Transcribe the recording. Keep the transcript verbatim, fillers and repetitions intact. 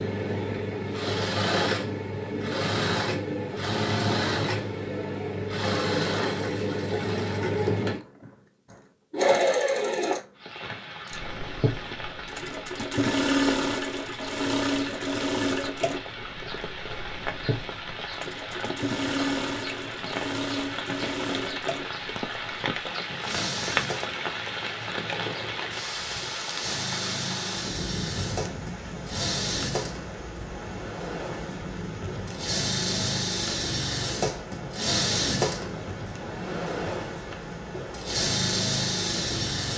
(no speech)